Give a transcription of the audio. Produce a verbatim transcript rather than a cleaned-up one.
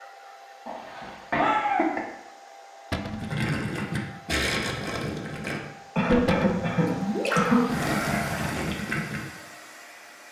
(no speech)